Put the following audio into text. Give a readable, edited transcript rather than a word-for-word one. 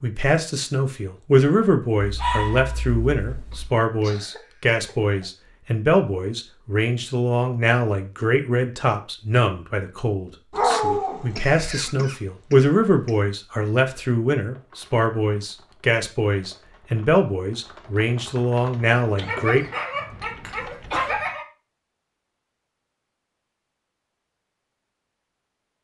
We passed a snowfield where the river boys are left through winter. Spar boys, gas boys, and bell boys ranged along now like great red tops numbed by the cold sleep. We passed a snowfield where the river boys are left through winter. Spar boys, gas boys, and bell boys ranged along now like great...